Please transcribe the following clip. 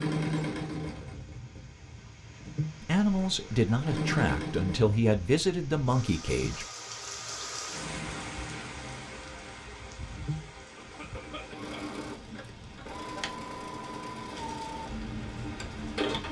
Animals did not attract until he had visited the monkey cage.